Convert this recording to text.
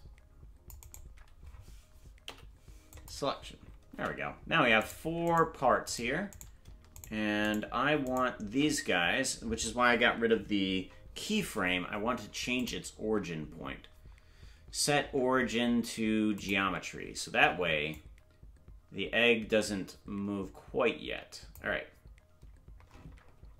Selection. There we go. Now we have 4 parts here. And I want these guys, which is why I got rid of the keyframe. I want to change its origin point. Set origin to geometry. So that way, the egg doesn't move quite yet. All right.